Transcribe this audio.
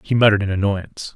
he muttered in annoyance.